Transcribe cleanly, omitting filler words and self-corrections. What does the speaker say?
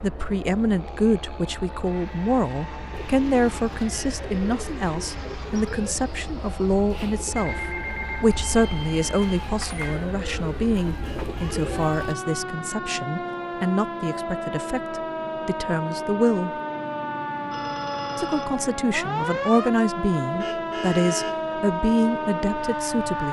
The preeminent good, which we call moral, can therefore consist in nothing else than the conception of law in itself, which certainly is only possible in a rational being, insofar as this conception, and not the expected effect, determines the will. The physical constitution of an organized being, that is, a being adapted suitably